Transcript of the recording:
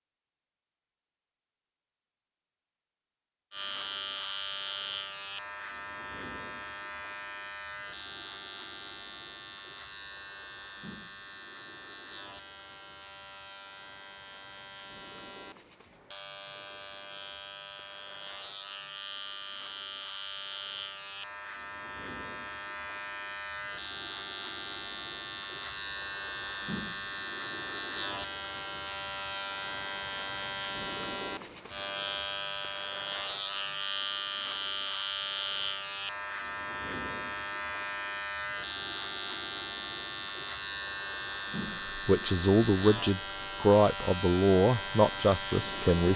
which is all the rigid gripe of the law, not justice, can